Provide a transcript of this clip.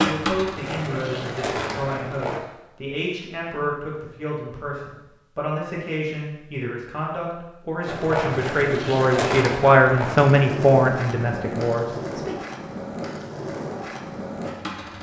to oppose the inroads of this growing host, the aged emperor took the field in person, but on this occasion either his conduct or his fortune betrayed the glory which he had acquired in so many foreign and domestic wars.